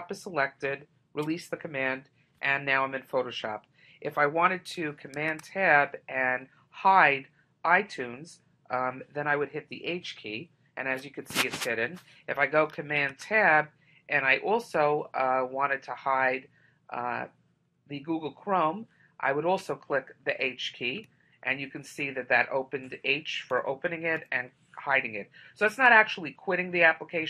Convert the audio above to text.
is selected, release the command, and now I'm in Photoshop. If I wanted to Command Tab and hide iTunes, then I would hit the H key, and as you can see, it's hidden. If I go Command Tab, and I also wanted to hide the Google Chrome, I would also click the H key, and you can see that that opened H for opening it and hiding it. So it's not actually quitting the application.